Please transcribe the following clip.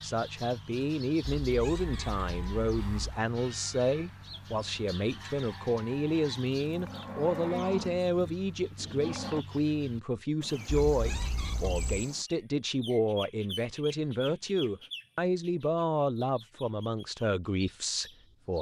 Such have been even in the olden time, Rhoden's annals say, while sheer matron of Cornelia's mien, or the light air of Egypt's graceful queen, profuse of joy, or gainst it did she war, inveterate in virtue, wisely bar love from amongst her griefs.